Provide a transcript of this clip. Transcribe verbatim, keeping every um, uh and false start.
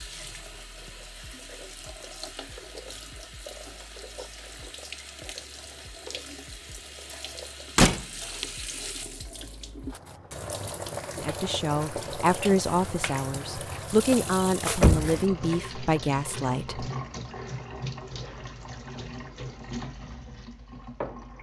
At the show, after his office hours, looking on upon the living beef by gaslight.